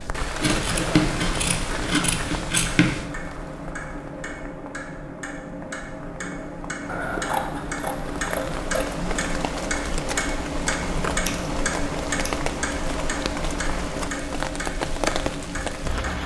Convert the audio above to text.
(no speech)